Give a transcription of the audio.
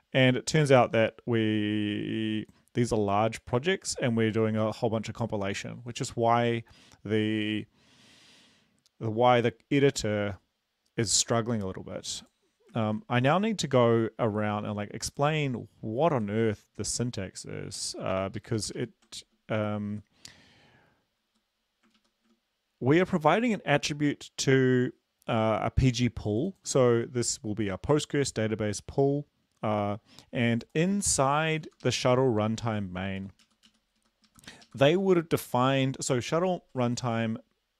And it turns out that these are large projects and we're doing a whole bunch of compilation, which is why the editor is struggling a little bit. I now need to go around and like explain what on earth the syntax is, because we are providing an attribute to a PG pull. So this will be a Postgres database pull, and inside the shuttle runtime main, they would have defined, so shuttle runtime